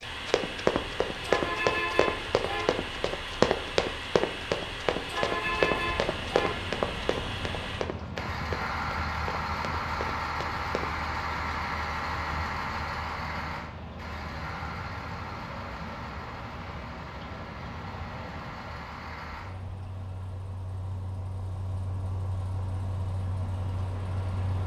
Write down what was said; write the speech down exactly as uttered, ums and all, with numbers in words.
(no speech)